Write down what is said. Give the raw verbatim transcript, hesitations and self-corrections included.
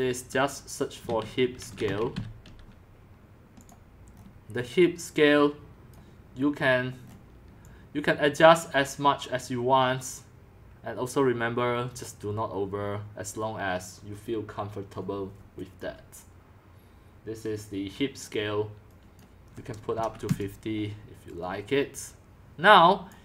is just search for hip scale. The hip scale, you can you can adjust as much as you want, and also remember, just do not over, as long as you feel comfortable with that. This is the hip scale. You can put up to fifty if you like it. Now